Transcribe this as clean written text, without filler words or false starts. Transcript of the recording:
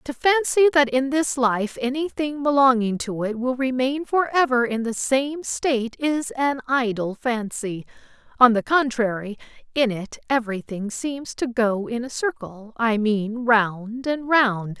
To fancy that in this life anything belonging to it will remain forever in the same state is an idle fancy. On the contrary, in it everything seems to go in a circle, I mean round and round,